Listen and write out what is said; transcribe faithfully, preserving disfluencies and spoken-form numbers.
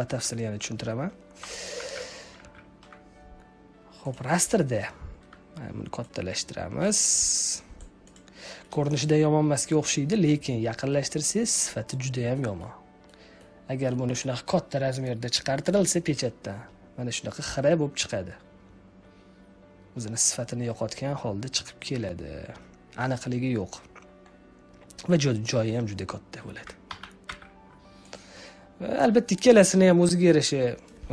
Batafsil yana tushuntiraman. Xo'p, rastrda buni kattalashtiramiz. Ko'rinishida yomon emasga o'xshaydi, lekin yaqinlashtirsangiz sifati juda ham yomon. Agar buni shunaqa katta razmerda chiqartirilsa pechatdan, mana shunaqa xira bo'lib chiqadi. O'zini sifatini yo'qotgan holda chiqib keladi. Aniqligi yo'q. Va joyi ham juda katta bo'ladi. Albatta ikkalasini ham o'ziga yarasha